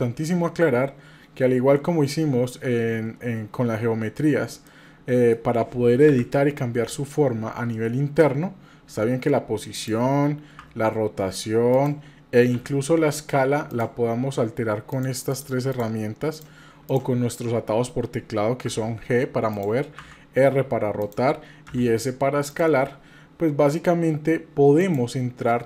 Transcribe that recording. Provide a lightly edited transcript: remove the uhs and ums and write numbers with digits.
importantísimo aclarar que al igual como hicimos con las geometrías, para poder editar y cambiar su forma a nivel interno, está bien que la posición, la rotación e incluso la escala la podamos alterar con estas 3 herramientas o con nuestros atados por teclado, que son G para mover, R para rotar y S para escalar. Pues básicamente podemos entrar